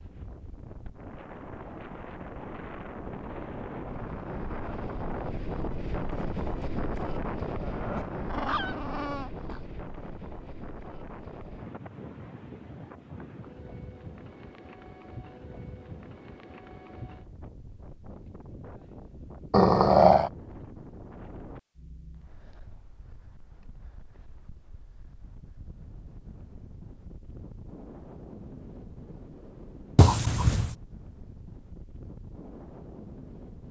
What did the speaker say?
(no speech)